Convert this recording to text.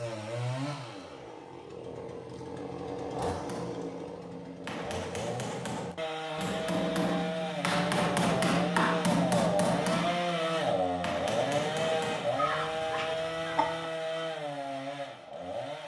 (no speech)